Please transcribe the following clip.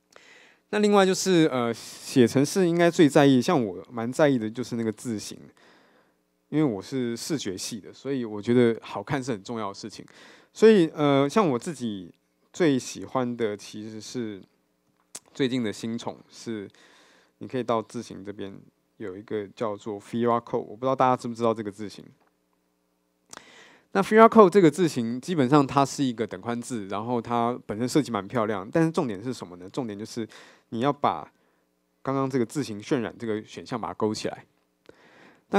那另外就是写程式应该最在意，像我蛮在意的就是那个字型，因为我是视觉系的，所以我觉得好看是很重要的事情。所以像我自己最喜欢的其实是最近的新宠，是你可以到字型这边有一个叫做 Firaco， 我不知道大家知不知道这个字型。那 Firaco 这个字型基本上它是一个等宽字，然后它本身设计蛮漂亮，但是重点是什么呢？重点就是你要把刚刚这个字型渲染这个选项把它勾起来。那